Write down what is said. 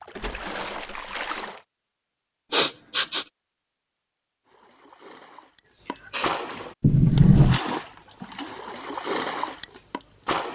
(no speech)